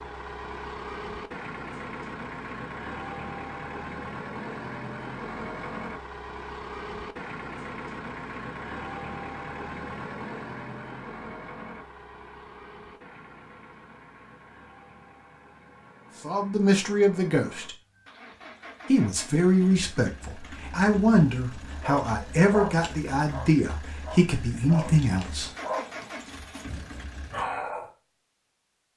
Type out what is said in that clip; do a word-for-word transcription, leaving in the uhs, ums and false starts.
Solved the mystery of the ghost. He was very respectful. I wonder how I ever got the idea he could be anything else.